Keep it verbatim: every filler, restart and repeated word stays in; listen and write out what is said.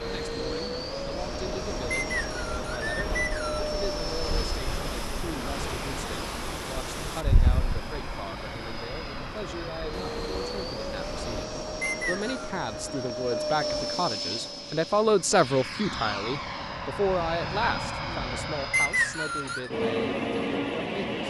Next morning, I walked into the village, got my letter, visited the railway station and through Western Station, watched the cutting out of the freight car for Hillendale with a pleasure I had not before taken in that proceeding. There were many paths through the woods back of the cottages, and I followed several futilely, before I at last found a small house snugly bid away with